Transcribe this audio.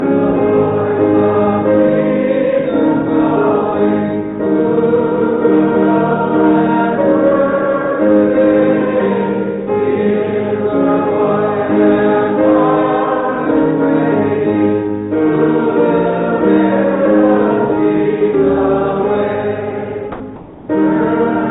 (no speech)